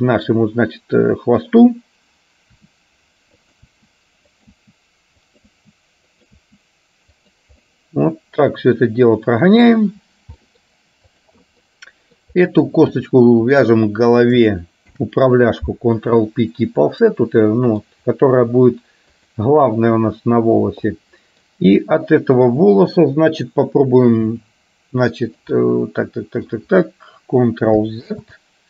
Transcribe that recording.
нашему, значит, хвосту. Вот так все это дело прогоняем. Эту косточку вяжем к голове управляшку Ctrl-P Keep Offset, вот, ну, которая будет главная у нас на волосе. И от этого волоса, значит, попробуем, значит, так, Ctrl-Z.